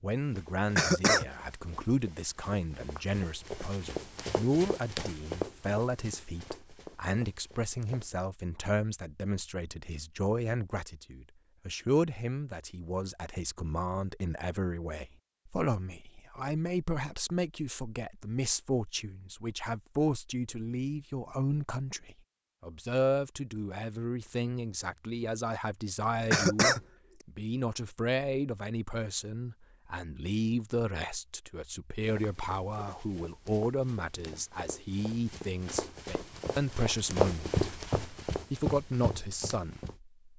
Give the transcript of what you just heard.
When the Grand Vizier had concluded this kind and generous proposal, Noor ad Deen fell at his feet, and expressing himself in terms that demonstrated his joy and gratitude, assured him that he was at his command in every way. "Follow me, I may perhaps make you forget the misfortunes which have forced you to leave your own country. Observe to do everything exactly as I have desired you, be not afraid of any person, and leave the rest to a superior power who will order matters as he thinks fit." And precious moment, he forgot not his son.